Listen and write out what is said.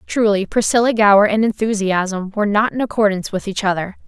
Truly, Priscilla Gower and enthusiasm were not in accordance with each other.